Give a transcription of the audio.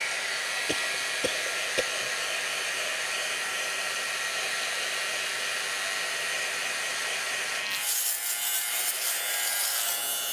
(no speech)